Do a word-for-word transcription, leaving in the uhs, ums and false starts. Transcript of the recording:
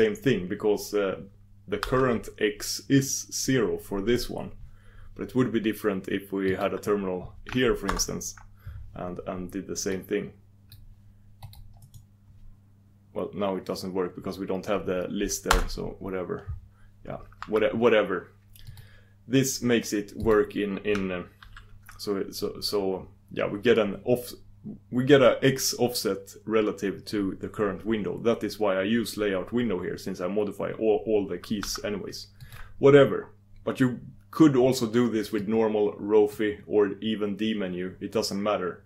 same thing, because uh, the current X is zero for this one. But it would be different if we had a terminal here, for instance, and, and did the same thing. Well, now it doesn't work because we don't have the list there, so whatever. Yeah, what, whatever. This makes it work in in uh, so so so yeah, we get an off we get a X offset relative to the current window. That is why I use layout window here, since I modify all, all the keys anyways. Whatever. But you could also do this with normal Rofi or even D menu. It doesn't matter.